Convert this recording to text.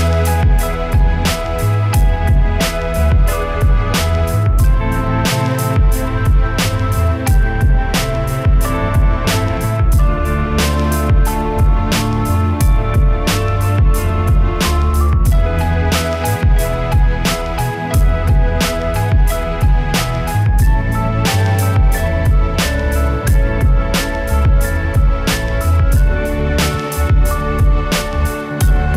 (no speech)